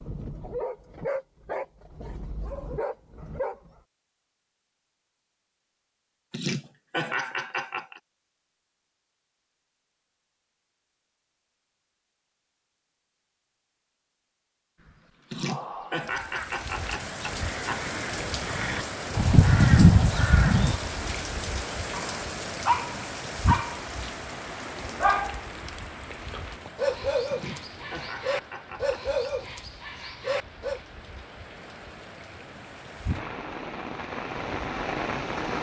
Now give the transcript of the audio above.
(no speech)